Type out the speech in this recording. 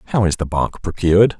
How is the bark procured?